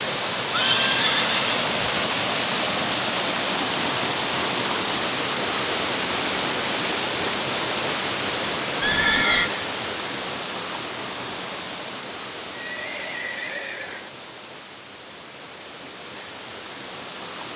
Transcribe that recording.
(no speech)